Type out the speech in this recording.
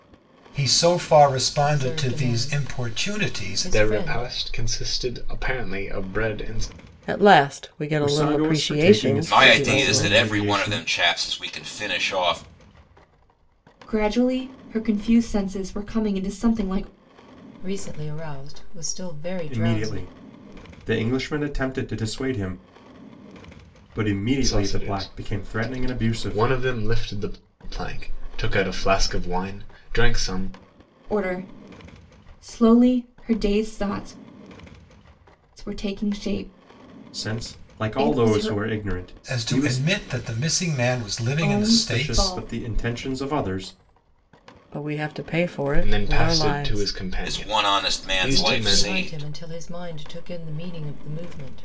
He so far responded to these importunities. Their repast consisted apparently of bread and... At last, we get a little appreciation. My idea is that every one of them chaps is we can finish off. Gradually, her confused senses were coming into something like... Recently aroused, was still very drowsy. Immediately. The Englishman attempted to dissuade him, but immediately the black became threatening and abusive. One of them lifted the plank, took out a flask of wine, drank some. Order. Slowly, her dazed thoughts were taking shape. Since, like all those who are ignorant, as to admit that the missing man was living in the States, of the intentions of others. But we have to pay for it. And then passed it to his companion. His one honest man's life saved. Him until his mind took in the meaning of the movement.